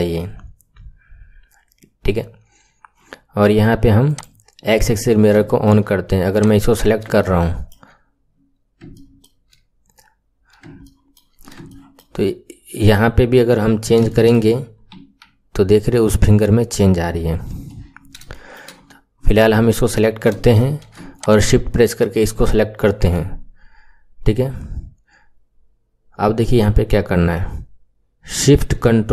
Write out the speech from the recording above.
ठीक है। और यहाँ पे हम एक्स एक्सिस मिरर को ऑन करते हैं। अगर मैं इसको सेलेक्ट कर रहा हूँ तो यहाँ पे भी अगर हम चेंज करेंगे तो देख रहे उस फिंगर में चेंज आ रही है। फिलहाल हम इसको सेलेक्ट करते हैं और शिफ्ट प्रेस करके इसको सेलेक्ट करते हैं, ठीक है। अब देखिए यहाँ पे क्या करना है, शिफ्ट कंट्रोल